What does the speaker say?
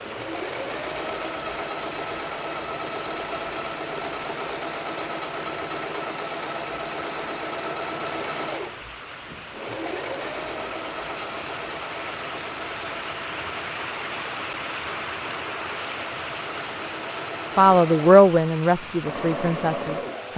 Follow the whirlwind and rescue the 3 princesses.